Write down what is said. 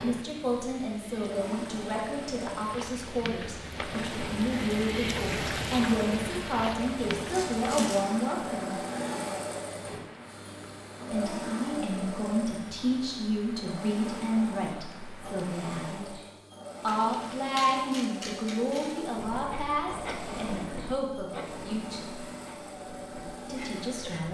Mr. Fulton and Sylvan went directly to the officers' quarters, which were immediately told, and where Mrs. Carleton gave Sylvia a warm welcome. "And I am going to teach you to read and write," Sylvia added. "Our flag means the glory of our past and the hope of the future." To teach Estrella